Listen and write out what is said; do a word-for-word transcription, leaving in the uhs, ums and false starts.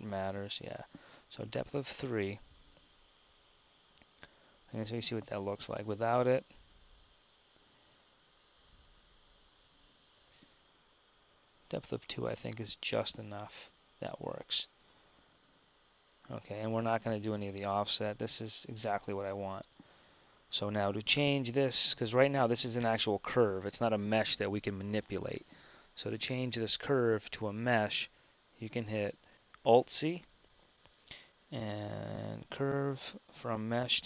matters, yeah. So depth of three. And so you see what that looks like without it. Depth of two, I think, is just enough. That works. Okay, and we're not going to do any of the offset. This is exactly what I want. So now to change this, because right now this is an actual curve. It's not a mesh that we can manipulate. So to change this curve to a mesh, you can hit Alt C and curve from mesh